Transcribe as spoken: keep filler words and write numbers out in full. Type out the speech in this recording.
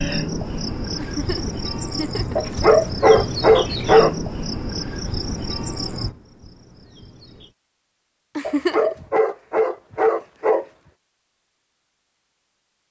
(no speech)